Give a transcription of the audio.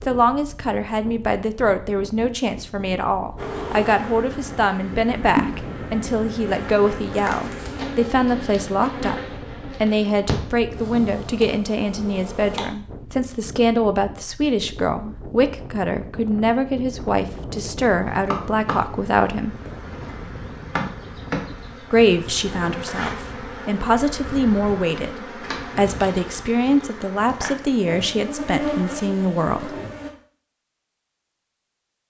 The longest cutter had me by the throat. There was no chance for me at all. I got hold of his thumb and bent it back until he let go with a yell. They found the place locked up, and they had to break the window to get into Antonia's bedroom. Since the scandal about the Swedish girl, Wick Cutter could never get his wife to stir out of Blackhawk without him. Grave she found herself, and positively more weighted, as by the experience of the lapse of the years she had spent in seeing the world.